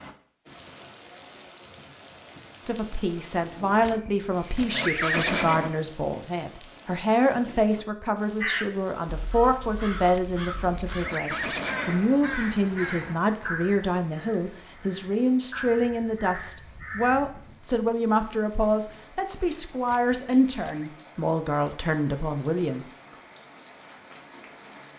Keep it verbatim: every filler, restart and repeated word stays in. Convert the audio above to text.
of a pea sent violently from a pea shooter was the gardener's bald head. Her hair and face were covered with sugar, and a fork was embedded in the front of her dress. The mule continued his mad career down the hill, his reins trailing in the dust. "Well," said William after a pause, "let's be squires in turn." The small girl turned upon William.